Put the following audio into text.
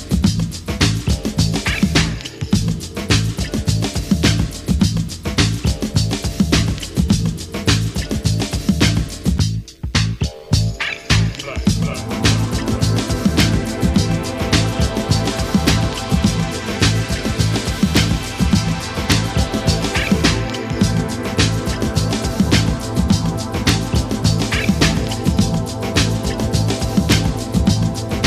(no speech)